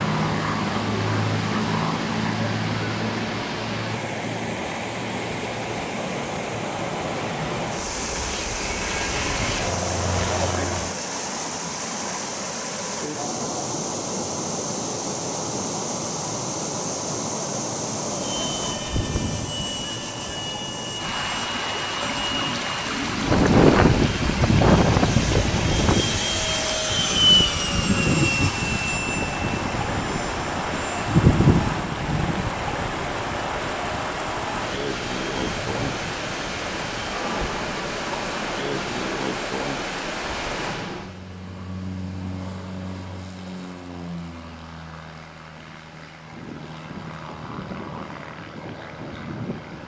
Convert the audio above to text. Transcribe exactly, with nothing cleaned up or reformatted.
(no speech)